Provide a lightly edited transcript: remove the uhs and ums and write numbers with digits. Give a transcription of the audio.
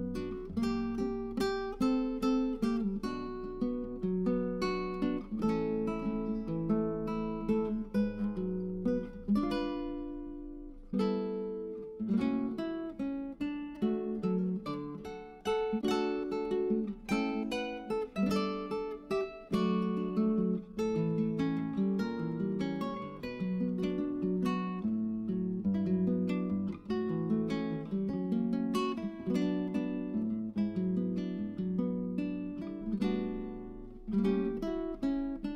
(no speech)